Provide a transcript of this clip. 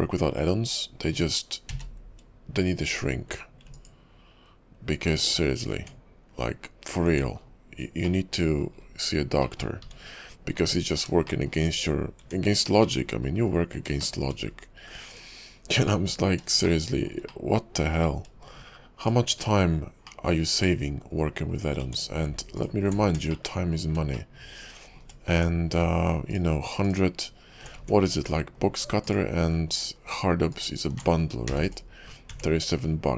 work without add-ons. They need to shrink. Because seriously, like for real, you need to see a doctor, because it's just working against logic. I mean, you work against logic. And I'm just like, seriously, what the hell? How much time are you saving working with add-ons? And let me remind you, time is money. And you know, 100, what is it, like Box Cutter and Hard Ups is a bundle, right? $37.